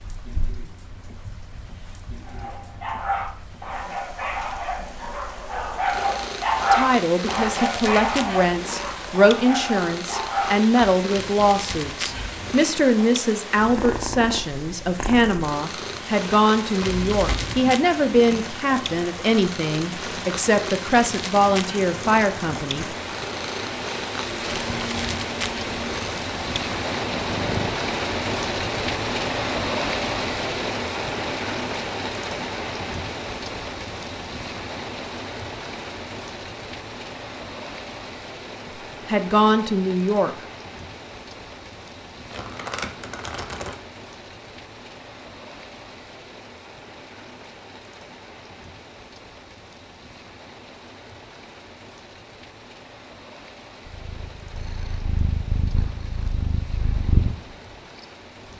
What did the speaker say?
Title because he collected rents, wrote insurance, and meddled with lawsuits. Mr. and Mrs. Albert Sessions of Panama had gone to New York. He had never been captain of anything except the Crescent Volunteer Fire Company. Had gone to New York.